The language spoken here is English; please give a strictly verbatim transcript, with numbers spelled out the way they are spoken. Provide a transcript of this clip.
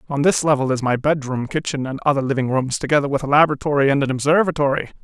On this level is my bedroom, kitchen, and other living rooms, together with a laboratory and an observatory.